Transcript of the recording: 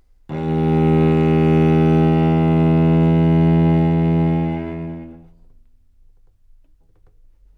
(no speech)